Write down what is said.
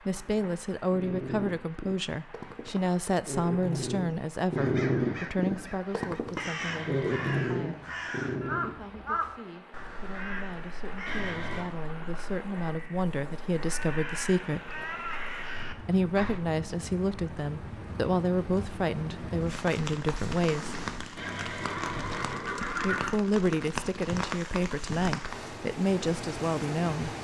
Miss Bayliss had already recovered her composure. She now sat somber and stern as ever, returning Spargo's look with something evidently defiant. He thought he could see that in her mind a certain fear was battling with a certain amount of wonder that he had discovered the secret. And he recognized as he looked at them that while they were both frightened, they were frightened in different ways. You're at full liberty to stick it into your paper tonight. It may just as well be known.